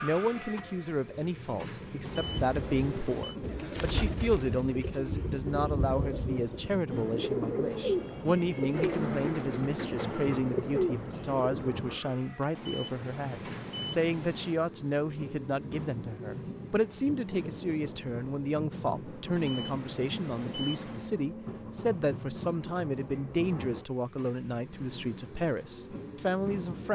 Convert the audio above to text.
No one can accuse her of any fault except that of being poor, but she feels it only because it does not allow her to be as charitable as she might wish. One evening he complained of his mistress praising the beauty of the stars which were shining brightly over her head, saying that she ought to know he could not give them to her. But it seemed to take a serious turn when the young fop, turning the conversation on the police of the city, said that for some time it had been dangerous to walk alone at night through the streets of Paris. Families of